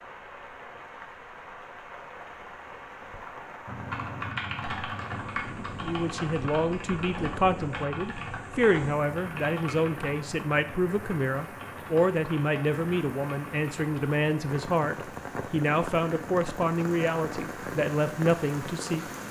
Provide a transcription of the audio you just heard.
Which he had long too deeply contemplated, fearing, however, that in his own case it might prove a chimera, or that he might never meet a woman answering the demands of his heart, he now found a corresponding reality that left nothing to seek.